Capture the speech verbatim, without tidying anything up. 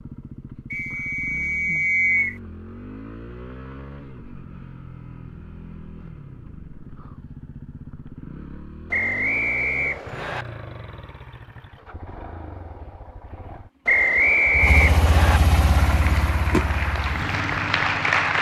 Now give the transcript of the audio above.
(no speech)